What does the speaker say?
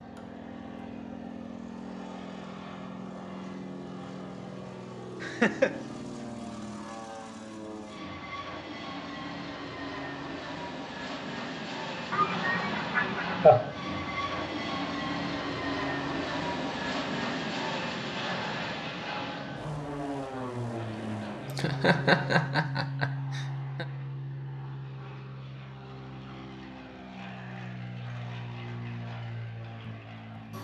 (no speech)